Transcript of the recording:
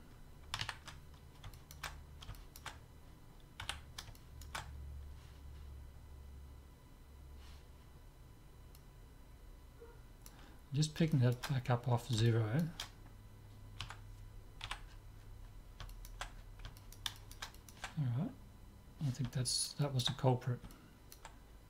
Just picking that back up off 0. Alright, I think that was the culprit.